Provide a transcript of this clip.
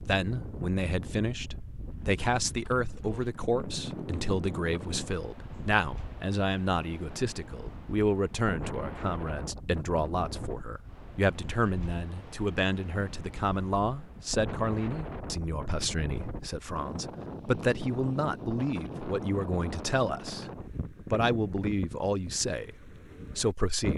Then, when they had finished, they cast the earth over the corpse until the grave was filled. Now, as I am not egotistical, we will return to our comrades and draw lots for her. You have determined, then, to abandon her to the common law? Said Carlini. Signor Pastrini, said Franz, but that he will not believe what you are going to tell us. But I will believe all you say, so proceed.